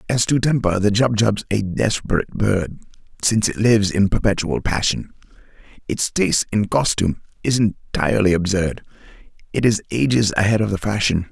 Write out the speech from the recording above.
As to temper, the Jubjub's a desperate bird, since it lives in perpetual passion. Its taste in costume is entirely absurd. It is ages ahead of the fashion.